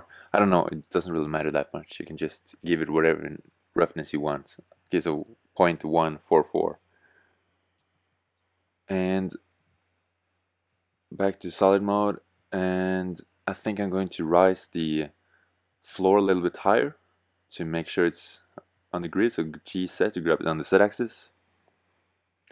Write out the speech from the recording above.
I don't know, it doesn't really matter that much. You can just give it whatever roughness you want. Okay, so 0.144. And back to solid mode, and I think I'm going to rise the floor a little bit higher to make sure it's on the grid. So G set to grab it on the Z axis.